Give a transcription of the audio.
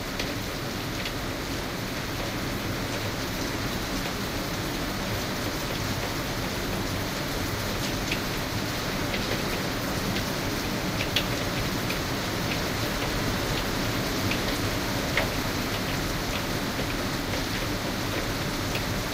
(no speech)